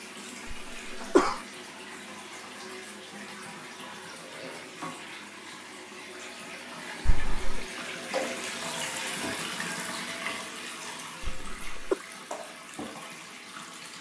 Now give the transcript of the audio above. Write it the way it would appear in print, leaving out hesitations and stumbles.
(no speech)